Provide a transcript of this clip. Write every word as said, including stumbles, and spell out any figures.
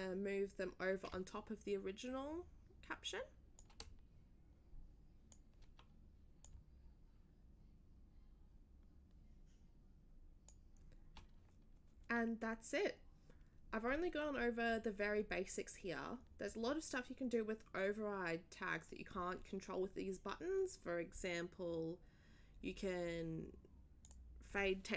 and move them over on top of the original caption. And that's it. I've only gone over the very basics here. There's a lot of stuff you can do with override tags that you can't control with these buttons. For example, you can fade text